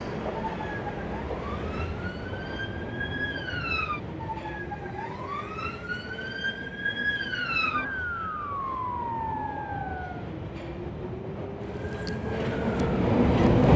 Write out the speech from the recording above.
(no speech)